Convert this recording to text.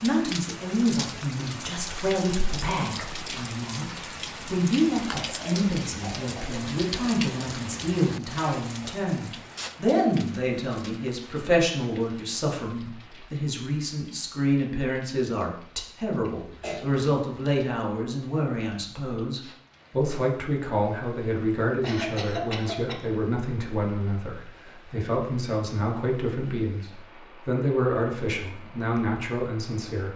Nobody's always asking just where we put the bag. When you let pets anybody's let your pen, you'll find them like in steel and tower and turn. Then, they tell me, his professional work is suffering, that his recent screen appearances are terrible, the result of late hours and worry, I suppose. Both liked to recall how they had regarded each other when as yet they were nothing to one another. They felt themselves now quite different beings. Then they were artificial, now natural and sincere.